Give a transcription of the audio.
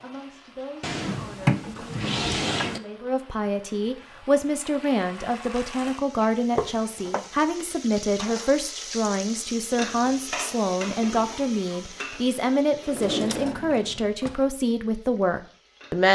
Amongst those honored in the labor of piety was Mr. Rand of the Botanical Garden at Chelsea. Having submitted her first drawings to Sir Hans Sloane and Dr. Mead, these eminent physicians encouraged her to proceed with the work.